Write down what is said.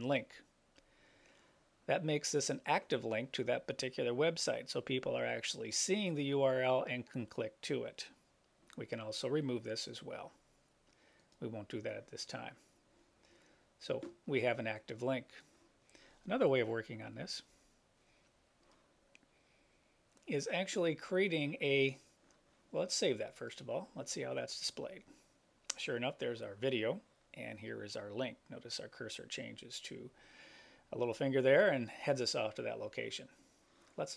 link. That makes this an active link to that particular website, so people are actually seeing the URL and can click to it. We can also remove this as well. We won't do that at this time. So we have an active link. Another way of working on this is actually creating a, well, let's save that first of all. Let's see how that's displayed. Sure enough, there's our video, and here is our link. Notice our cursor changes to a little finger there and heads us off to that location. Let's